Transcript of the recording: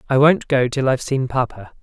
I won't go till I've seen Papa.